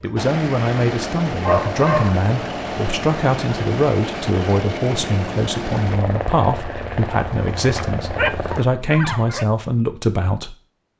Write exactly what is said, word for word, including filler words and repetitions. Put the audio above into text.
It was only when I made a stumble like a drunken man, or struck out into the road to avoid a horseman close upon me on the path, who had no existence, that I came to myself and looked about.